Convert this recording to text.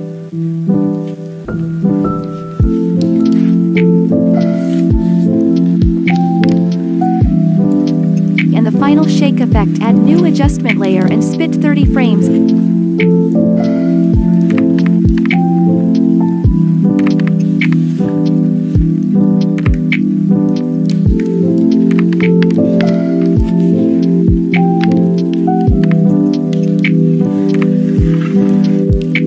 And the final shake effect, add new adjustment layer and spit 30 frames.